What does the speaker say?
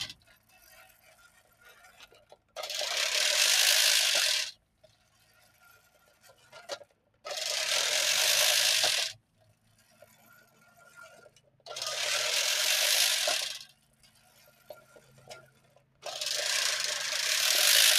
(no speech)